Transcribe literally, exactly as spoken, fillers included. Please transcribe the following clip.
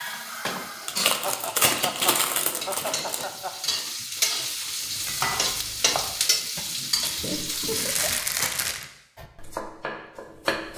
(no speech)